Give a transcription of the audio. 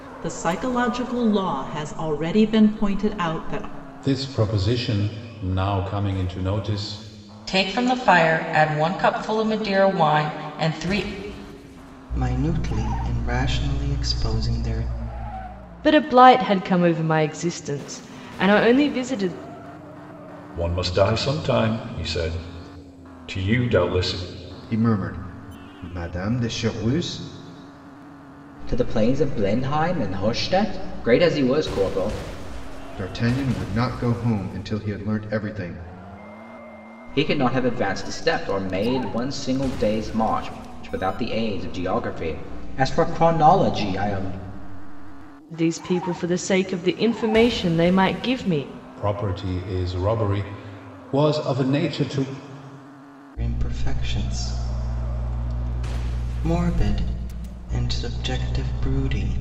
The psychological law has already been pointed out that this proposition, now coming into notice. Take from the fire, add 1 cupful of Madeira wine, and 3 minutely and rationally exposing their... But a blight had come over my existence, and I only visited... One must die sometime, he said. To you, doubtless. He murmured, Madame de Chevreuse? To the plains of Blenheim and Hochstadt? Great as he was, Corporal. D'Artagnan would not go home until he had learnt everything. He could not have advanced a step or made one single day's march without the aids of geography. As for chronology, I am... These people for the sake of the information they might give me. Property is robbery, was of a nature to... imperfections. Morbid and subjective brooding.